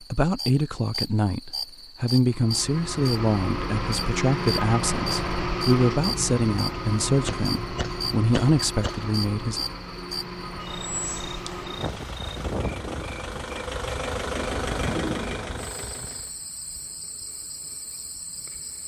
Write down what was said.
About 8 o'clock at night, having become seriously alarmed at his protracted absence, we were about setting out in search of him, when he unexpectedly made his...